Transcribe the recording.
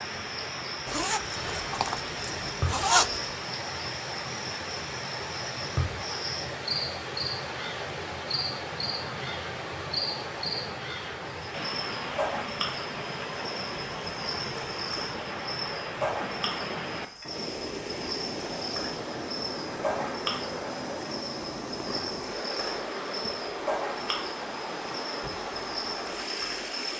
(no speech)